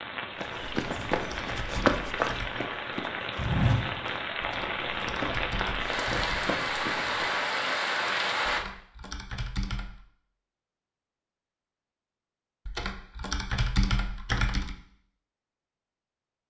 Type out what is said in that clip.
(no speech)